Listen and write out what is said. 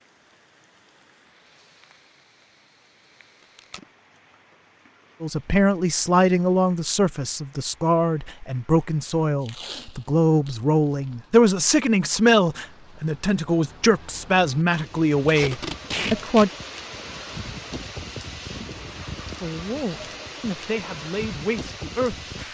Was apparently sliding along the surface of the scarred and broken soil, the globes rolling. There was a sickening smell, and the tentacle was jerked spasmodically away. If they had laid waste the earth,